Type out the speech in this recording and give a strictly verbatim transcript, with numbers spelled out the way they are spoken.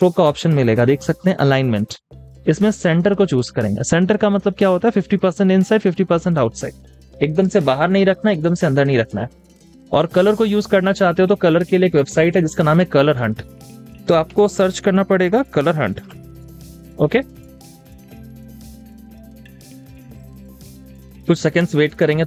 Stroke का option मिलेगा, देख सकते हैं अलाइनमेंट। इसमें सेंटर को चूज करेंगे। सेंटर का मतलब क्या होता है, fifty percent inside fifty percent outside. एकदम से बाहर नहीं रखना, एकदम से अंदर नहीं रखना है। और कलर को यूज करना चाहते हो तो कलर के लिए एक वेबसाइट है जिसका नाम है कलर हंट, तो आपको सर्च करना पड़ेगा कलर हंट। ओके, कुछ सेकेंड्स वेट करेंगे